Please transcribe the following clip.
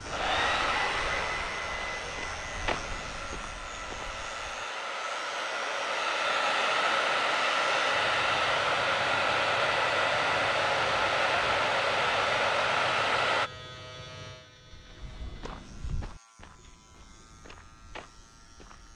(no speech)